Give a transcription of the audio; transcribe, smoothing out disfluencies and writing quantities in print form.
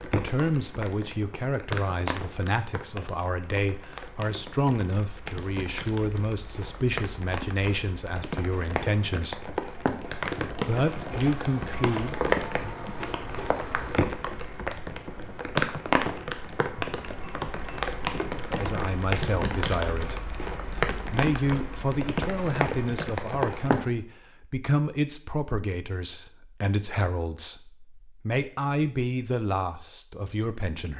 The terms by which you characterize the fanatics of our day are strong enough to reassure the most suspicious imaginations as to your intentions. But you conclude as I myself desire it. May you, for the eternal happiness of our country, become its propagators and its heralds. May I be the last of your pensioners.